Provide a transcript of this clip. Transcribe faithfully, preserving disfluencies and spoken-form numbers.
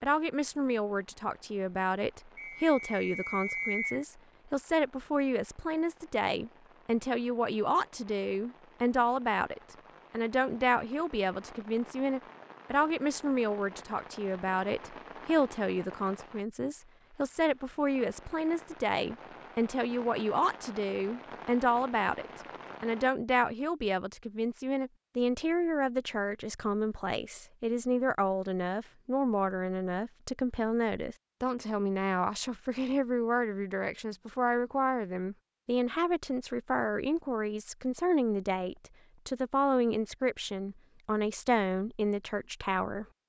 But I'll get Mister Millward to talk to you about it. He'll tell you the consequences. He'll set it before you as plain as the day, and tell you what you ought to do, and all about it. And I don't doubt he'll be able to convince you in it. But I'll get Mister Millward to talk to you about it. He'll tell you the consequences. He'll set it before you as plain as the day, and tell you what you ought to do, and all about it. And I don't doubt he'll be able to convince you in it. The interior of the church is commonplace. It is neither old enough, nor modern enough, to compel notice. Don't tell me now. I shall forget every word of your directions before I require them. The inhabitants refer inquiries concerning the date to the following inscription on a stone in the church tower.